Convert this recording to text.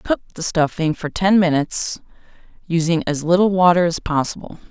Cook the stuffing for 10 minutes using as little water as possible.